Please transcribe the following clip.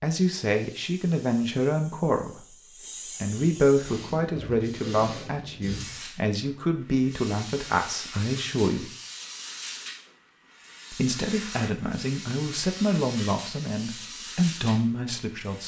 As you say, she can avenge her own quarrel, and we both were quite as ready to laugh at you as you could be to laugh at us, I assure you. Instead of atomizing, I will set my long locks on end and don my slipshod